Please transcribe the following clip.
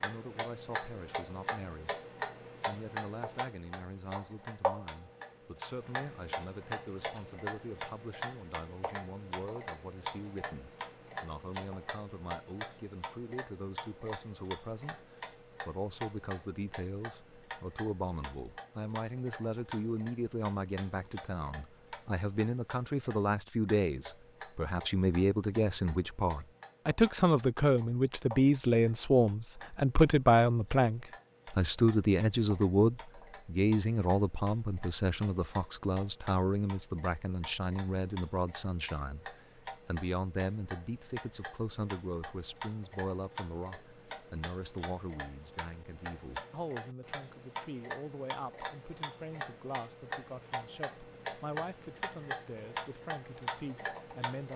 I know that what I saw perish was not Mary, and yet in the last agony Mary's eyes looked into mine. But certainly I shall never take the responsibility of publishing or divulging one word of what is here written, not only on account of my oath given freely to those two persons who were present, but also because the details are too abominable. I am writing this letter to you immediately on my getting back to town. I have been in the country for the last few days. Perhaps you may be able to guess in which part. I took some of the comb in which the bees lay in swarms, and put it by on the plank. I stood at the edges of the wood, gazing at all the pomp and procession of the foxgloves towering amidst the bracken and shining red in the broad sunshine, and beyond them into deep thickets of close undergrowth where springs boil up from the rock and nourish the water weeds, dank and evil. Holes in the trunk of the tree all the way up, and put in frames of glass that we got from the shop. My wife could sit on the stairs with Frank at her feet and mend